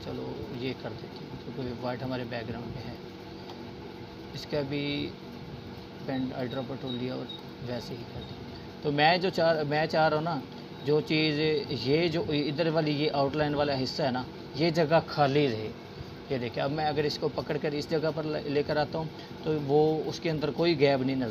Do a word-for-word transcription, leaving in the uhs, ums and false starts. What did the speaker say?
चलो ये कर देती हूँ क्योंकि वाइट हमारे बैकग्राउंड में है। इसका भी पेंट अल्ट्रा पेट्रोल लिया और वैसे ही कर दिया। तो मैं जो चाह मैं चाह रहा हूँ ना, जो चीज़ ये जो इधर वाली ये आउटलाइन वाला हिस्सा है ना, ये जगह खाली रहे। ये देखिए, अब मैं अगर इसको पकड़ कर इस जगह पर लेकर आता हूँ तो वो उसके अंदर कोई गैप नहीं नजर